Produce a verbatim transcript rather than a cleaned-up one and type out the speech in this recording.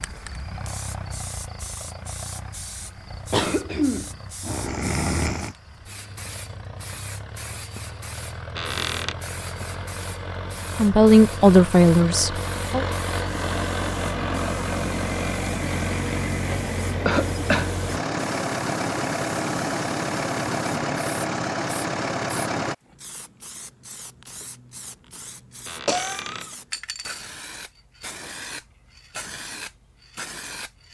Compelling other failures.